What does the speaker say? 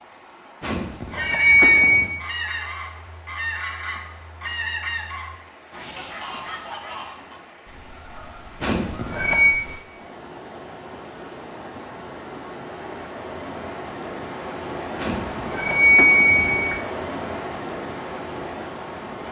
(no speech)